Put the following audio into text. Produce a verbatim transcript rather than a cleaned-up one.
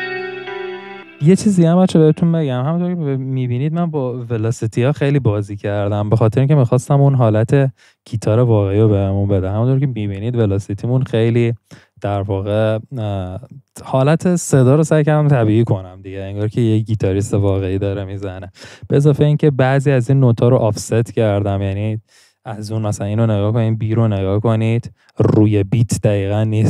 یه چیزی هم بچه بهتون بگم، همونطور که میبینید من با ولاسیتی خیلی بازی کردم به خاطر اینکه میخواستم اون حالت گیتار واقعی رو بهمون بده. همونطور که میبینید ولاسیتیمون خیلی در واقع حالت صدا رو سعی کردم طبیعی کنم دیگه، انگار که یه گیتاریست واقعی داره میزنه. به اضافه اینکه بعضی از این نوتا رو آفست کردم، یعنی از اون مثلا اینو نگاه کنید، بی رو نگاه کنید، روی بیت دقیقا نیست